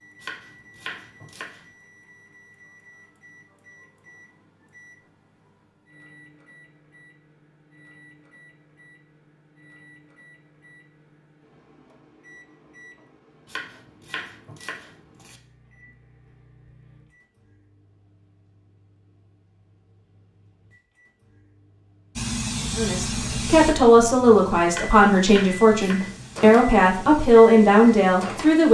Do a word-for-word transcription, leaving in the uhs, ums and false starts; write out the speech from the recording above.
Capitola soliloquized upon her change of fortune. Narrow path, uphill and down dale, through the